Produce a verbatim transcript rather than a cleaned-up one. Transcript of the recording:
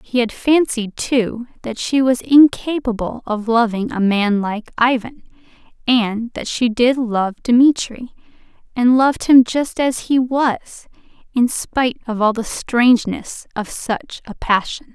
He had fancied, too, that she was incapable of loving a man like Ivan, and that she did love Dmitri, and loved him just as he was, in spite of all the strangeness of such a passion.